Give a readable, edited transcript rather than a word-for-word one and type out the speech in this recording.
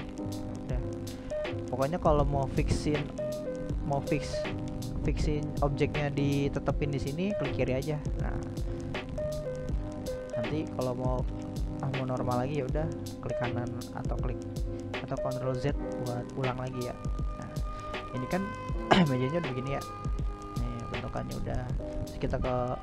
Udah. Pokoknya kalau mau fixin objeknya ditetepin di sini, klik kiri aja. Nah, nanti kalau mau normal lagi ya udah klik kanan atau Ctrl Z buat ulang lagi ya. Nah, ini kan mejanya udah begini ya. Nih bentukannya udah. Terus kita ke